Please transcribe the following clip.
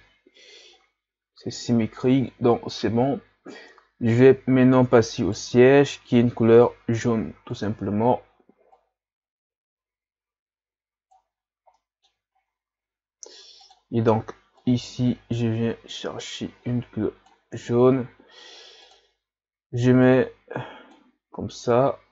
C'est symétrique, donc c'est bon. Je vais maintenant passer au siège qui est une couleur jaune, tout simplement. Et donc ici, je viens chercher une couleur jaune. Je mets comme ça.